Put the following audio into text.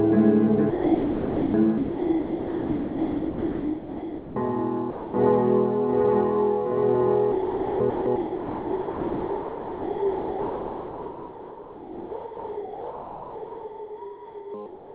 (no speech)